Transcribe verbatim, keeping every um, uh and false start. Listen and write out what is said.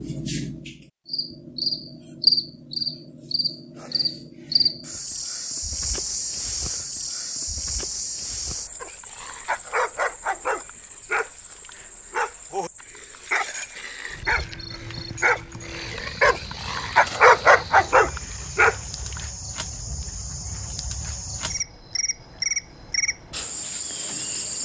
(no speech)